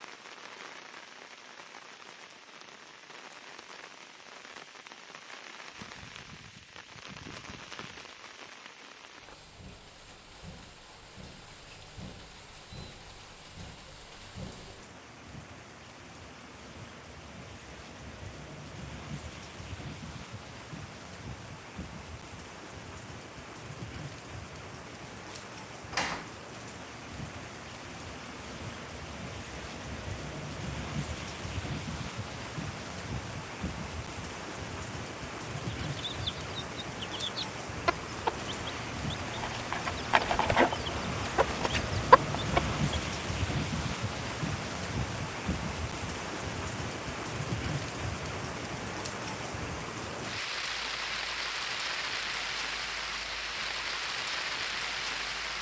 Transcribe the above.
(no speech)